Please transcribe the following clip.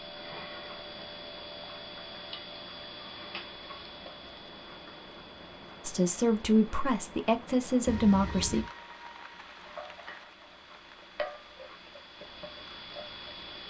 served to repress the excesses of democracy.